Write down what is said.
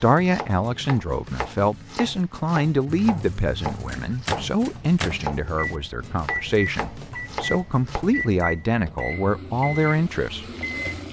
Darya Alexandrovna felt disinclined to leave the peasant women. So interesting to her was their conversation. So completely identical were all their interests.